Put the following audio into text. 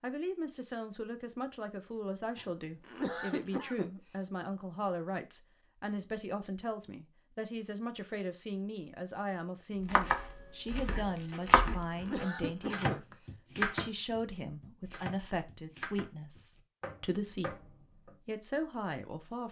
I believe Mr. Solmes will look as much like a fool as I shall do, if it be true, as my uncle Harlowe writes, and as Betty often tells me, that he is as much afraid of seeing me as I am of seeing him. She had done much fine and dainty work, which she showed him with unaffected sweetness. To the sea. Yet so high or far